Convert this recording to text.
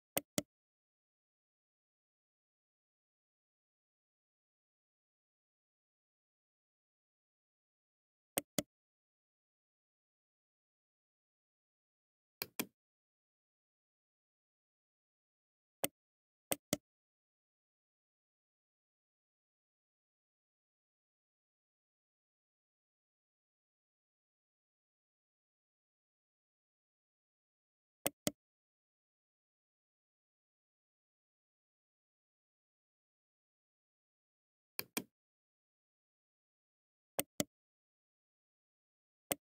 (no speech)